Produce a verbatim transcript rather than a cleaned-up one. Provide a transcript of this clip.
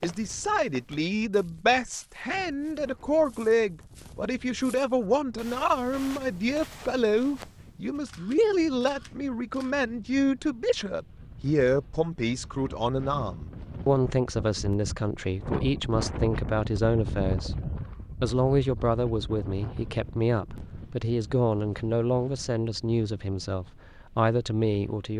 is decidedly the best hand at a cork leg. But if you should ever want an arm, my dear fellow, you must really let me recommend you to Bishop." Here Pompey screwed on an arm. "One thinks of us in this country, for each must think about his own affairs. As long as your brother was with me, he kept me up, but he is gone and can no longer send us news of himself, either to me or to your